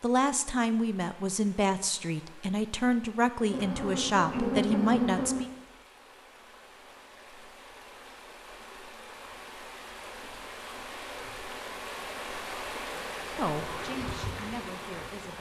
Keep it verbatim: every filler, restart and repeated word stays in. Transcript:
The last time we met was in Bath Street, and I turned directly into a shop that he might not speak. Oh, James should never hear Isabel.